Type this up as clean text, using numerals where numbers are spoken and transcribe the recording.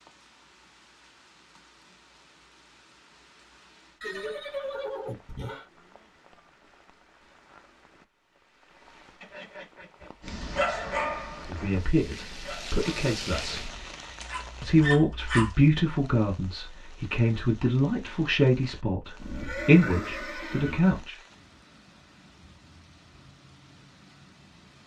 Reappeared. Put the case thus. As he walked through beautiful gardens, he came to a delightful shady spot, in which stood a couch.